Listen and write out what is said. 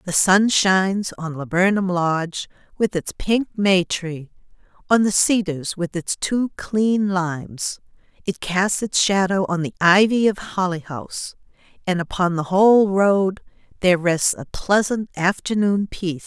The sun shines on Laburnum Lodge with its pink May tree, on the cedars with its 2 clean limes. It casts its shadow on the ivy of Holly House, and upon the whole road there rests a pleasant afternoon peace.